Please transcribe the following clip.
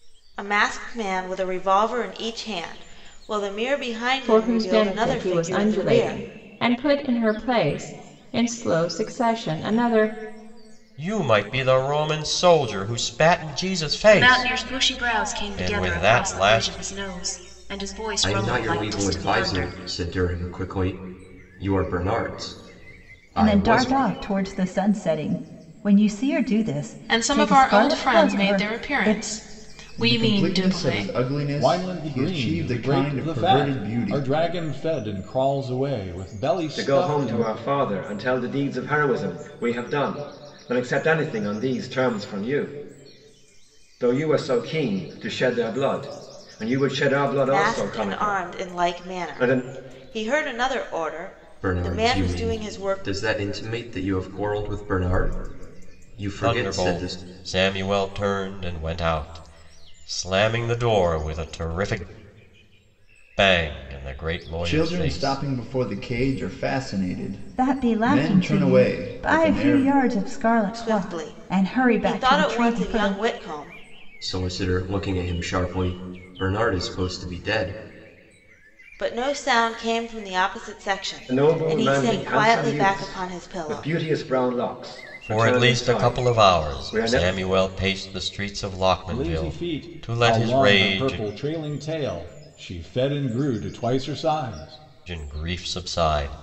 A masked man with a revolver in each hand, while the mirror behind him revealed another figure was undulating, and put in her place, in slow succession, another. You might be the Roman soldier who spat in Jesus' face. The mountaineer's bushy brows came together across the bridge of his nose, and his voice rumbled like distant thunder. I am not your legal advisor, said Durham quickly. You are Bernard's. And then dart off towards the sun setting. When you see her do this, and some of our old friends made their appearance. We mean Dublin. Wineland begins achieve the kind of perverted beauty. Our dragon fed and crawls away with belly stuffed. To go home to our father and tell the deeds of heroism we have done, than accept anything on these terms from you. Though you are so keen to shed their blood, and you would shed our blood also, and armed in like manner. He heard another order. Bernard, the man was doing his work. Does that intimate that you have quarreled with Bernard? You forget, said this. Samuel turned and went out, slamming the door with a terrific bang in the great lawyer's Children face. Stopping before the cage are fascinated. That be lacking. Men turn away. Buy a few yards of scarlet cloth and hurry back to the tree for young Whitcomb. Solicitor, looking at him sharply. Bernard is supposed to be dead. But no sound came from the opposite section, and he sank quietly back upon his pillow. With beauteous brown locks. For at least a couple of hours, Samuel paced the streets of Lockmanville to let his rage purple trailing tail. She fed and grew to twice her size. And grief subside.